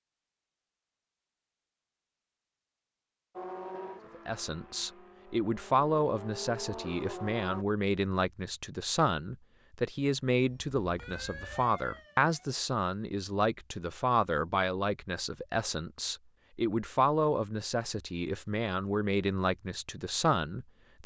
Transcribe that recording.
essence, it would follow of necessity, if man were made in likeness to the Son, that he is made to the likeness of the Father. As the Son is like to the Father by a likeness of essence, it would follow of necessity, if man were made in likeness to the Son,